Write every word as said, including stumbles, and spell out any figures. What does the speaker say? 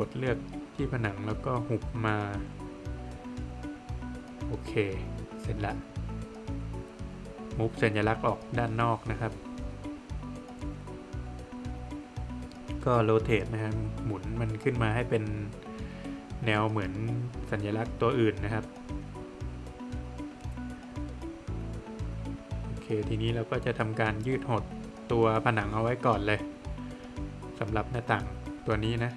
กดเลือกที่ผนังแล้วก็หุบมาโอเคเสร็จละมุฟสัญลักษณ์ออกด้านนอกนะครับก็โรเตทนะครับหมุนมันขึ้นมาให้เป็นแนวเหมือนสัญลักษณ์ตัวอื่นนะครับโอเคทีนี้เราก็จะทำการยืดหดตัวผนังเอาไว้ก่อนเลยสำหรับหน้าต่างตัวนี้นะ